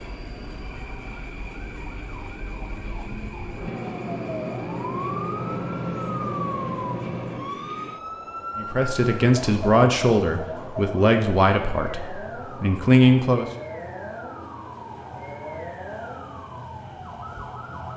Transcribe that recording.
He pressed it against his broad shoulder with legs wide apart, and clinging close.